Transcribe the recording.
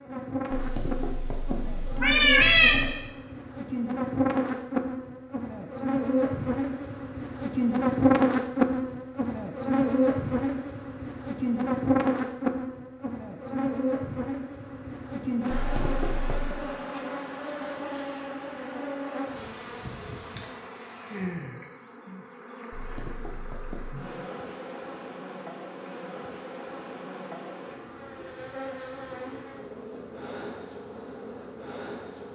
(no speech)